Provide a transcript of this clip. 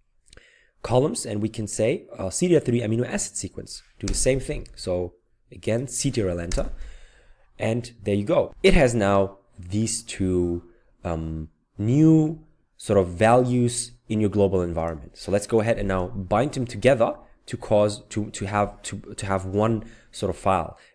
columns, and we can say CDR3 amino acid sequence. Do the same thing. So again, CTRL enter, and there you go. It has now these two new sort of values in your global environment. So let's go ahead and now bind them together to have one sort of file.